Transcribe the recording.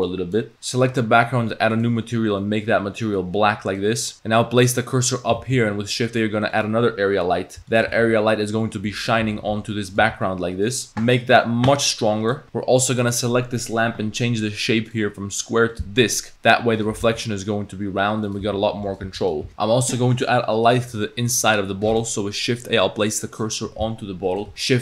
a little bit. Select the background, add a new material and make that material black like this. And now place the cursor up here, and with Shift A you're going to add another area light. That area light is going to be shining onto this background like this. Make that much stronger. We're also going to select this lamp and change the shape here from square to disc. That way the reflection is going to be round and we got a lot more control. I'm also going to add a light to the inside of the bottle. So with Shift A I'll place the cursor onto the bottle. Shift